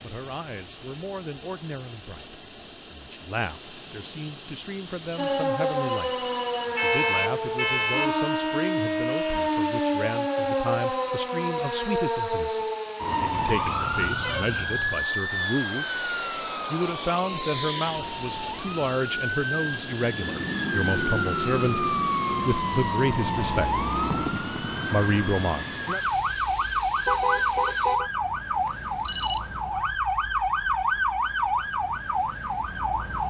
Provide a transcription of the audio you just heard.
but her eyes were more than ordinarily bright. When she laughed, there seemed to stream from them some heavenly light. When she did laugh, it was as though some spring had been opened, from which ran for the time a stream of sweetest intimacy. Had you taken her face and measured it by certain rules, you would have found that her mouth was too large and her nose irregular. Your most humble servant, with the greatest respect, Marie Bromard.